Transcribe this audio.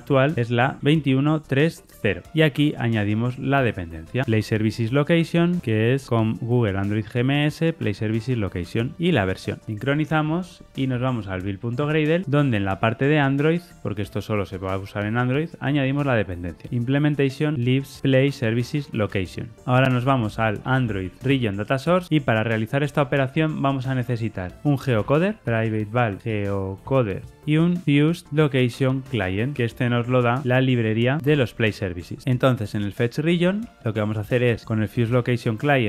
actual es la 21.3.0 y aquí añadimos la dependencia Play Services Location, que es con Google Android GMS Play Services Location, y la versión. Sincronizamos y nos vamos al build.gradle, donde en la parte de Android, porque esto solo se va a usar en Android, añadimos la dependencia Implementation Leaves Play Services Location. Ahora nos vamos al Android Region Data Source y para realizar esta operación vamos a necesitar un geocoder, private val geocoder, y un Fused Location Client, que este nos lo da la librería de los Play Services. Entonces en el Fetch Region lo que vamos a hacer es con el Fused Location Client